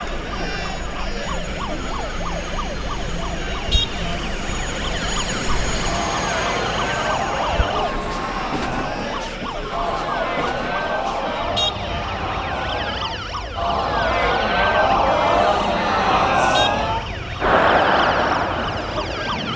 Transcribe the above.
(no speech)